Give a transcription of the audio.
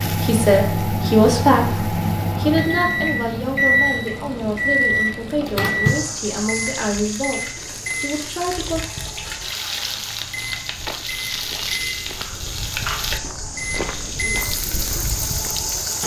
He said he was fat. He did not envy younger men the honor of living on potatoes and whiskey among the Irish bogs. He would try to